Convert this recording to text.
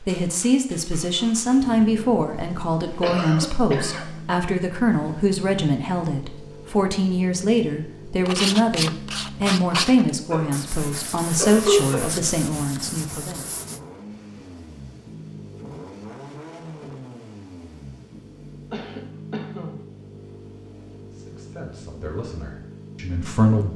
They had seized this position some time before and called it Gorham's Post, after the colonel whose regiment held it. 14 years later, there was another and more famous Gorham's Post on the south shore of the St. Lawrence, New Province. Of their listener. An infernal